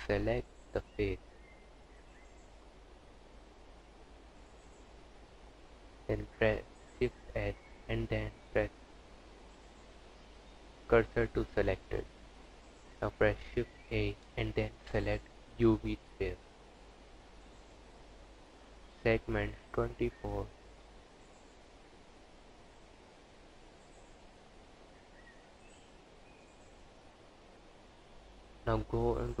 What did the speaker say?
Select the face. Then press Shift S and then press cursor to selected. Now press Shift A and then select UV sphere. Segment 24. Now go into